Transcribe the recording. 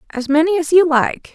As many as you like.